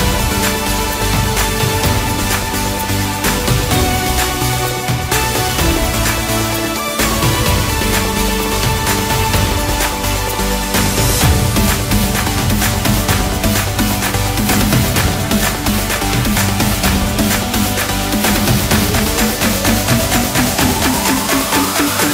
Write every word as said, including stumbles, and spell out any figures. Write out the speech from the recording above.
(no speech)